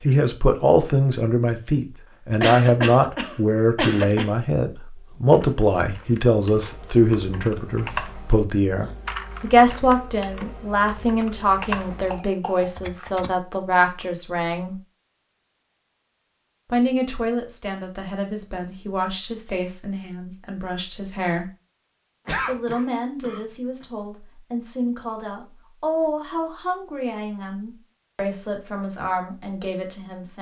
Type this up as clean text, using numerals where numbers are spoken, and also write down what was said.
He has put all things under my feet, and I have not where to lay my head. Multiply, he tells us through his interpreter, Pothier. The guests walked in, laughing and talking with their big voices so that the rafters rang. Finding a toilet stand at the head of his bed, he washed his face and hands and brushed his hair. The little man did as he was told, and soon called out, "Oh, how hungry I am!" Bracelet from his arm and gave it to him, saying,